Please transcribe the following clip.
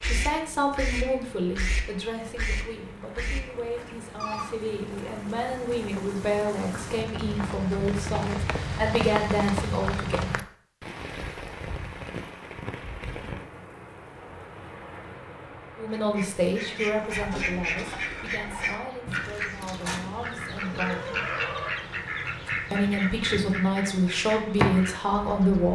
He sang something mournfully, addressing the queen, but the king waved his arm severely, and men and women with bare legs came in from both sides and began dancing all together. Women on the stage, who represented the lovers, began smiling, spreading out their arms and bowing. And pictures of knights with short beards hung on the wall.